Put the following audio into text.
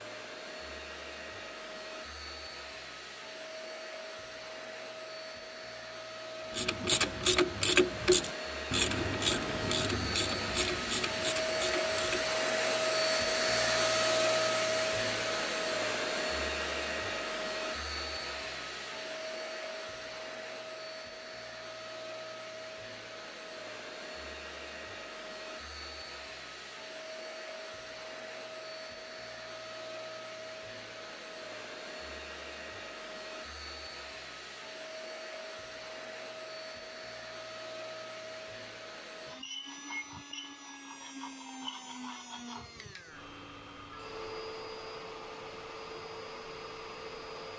(no speech)